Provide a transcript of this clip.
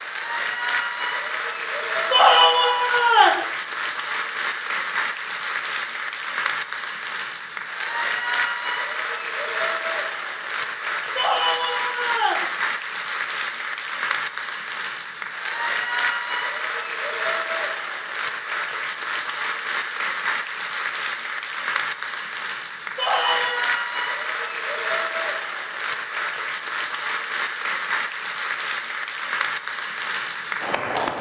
(no speech)